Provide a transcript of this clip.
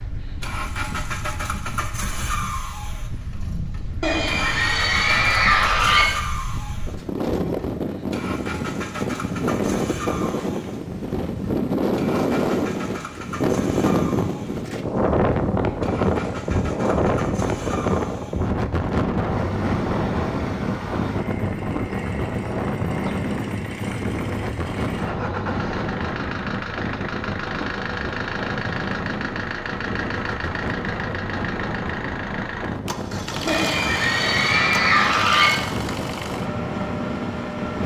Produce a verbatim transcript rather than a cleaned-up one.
(no speech)